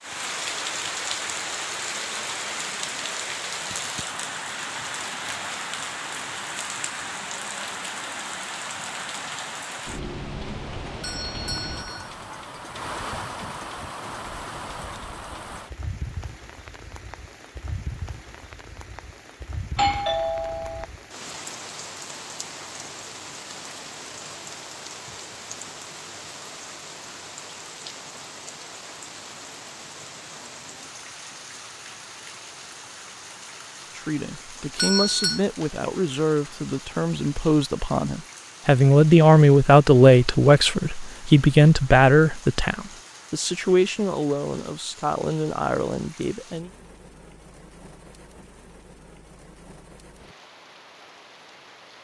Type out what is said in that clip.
Treating. The king must submit without reserve to the terms imposed upon him. Having led the army without delay to Wexford, he began to batter the town. The situation alone of Scotland and Ireland gave any